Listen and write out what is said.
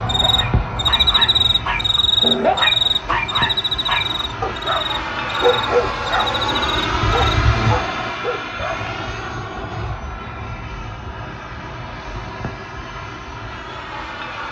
(no speech)